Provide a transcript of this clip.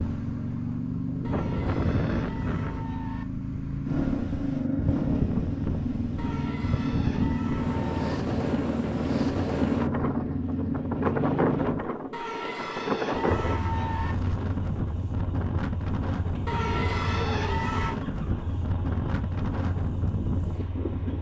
(no speech)